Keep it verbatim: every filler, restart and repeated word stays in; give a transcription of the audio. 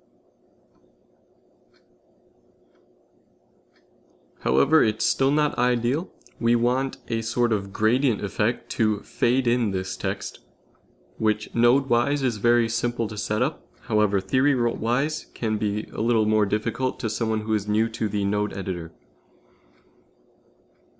However, it's still not ideal. We want a sort of gradient effect to fade in this text, which node-wise is very simple to set up. However, theory-wise can be a little more difficult to someone who is new to the node editor.